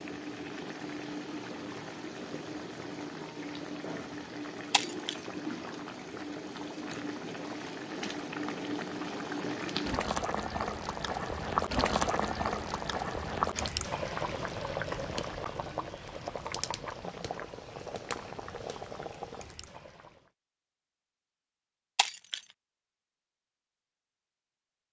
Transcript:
(no speech)